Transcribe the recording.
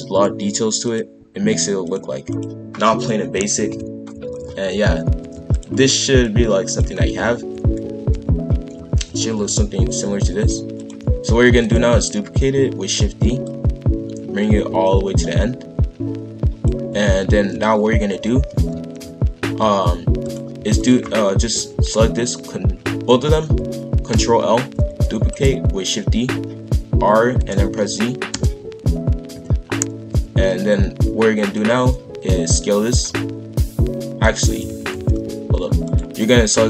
a lot of details to it. It makes it look like not plain and basic. And yeah, this should be like something that you have. It should look something similar to this. So what you're gonna do now is duplicate it with Shift D, bring it all the way to the end, and then now what you're gonna do is just select this, both of them, Control L, duplicate with Shift D, R, and then press Z. And then what you're gonna do now is scale this. Actually, hold up. You're gonna select